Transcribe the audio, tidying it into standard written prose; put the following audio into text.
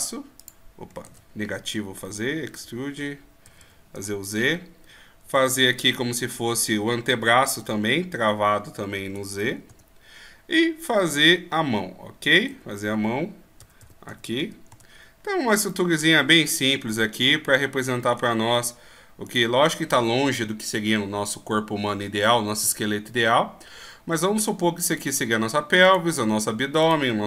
Opa, negativo vou fazer, extrude, fazer o Z. Fazer aqui como se fosse o antebraço também, travado também no Z. E fazer a mão, ok? Fazer a mão aqui. Então, uma estruturazinha bem simples aqui para representar para nós o que, lógico que está longe do que seria o nosso corpo humano ideal, o nosso esqueleto ideal. Mas vamos supor que isso aqui seria a nossa pelvis, o nosso abdômen,